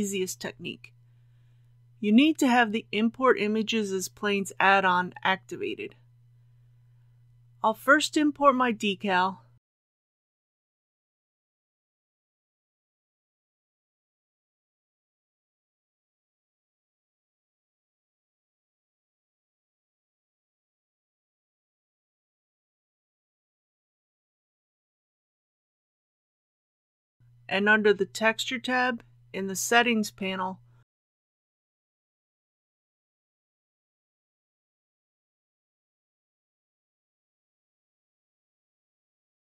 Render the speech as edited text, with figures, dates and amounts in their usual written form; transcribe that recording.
easiest technique. You need to have the Import Images as Planes add-on activated. I'll first import my decal. And under the Texture tab, in the Settings panel,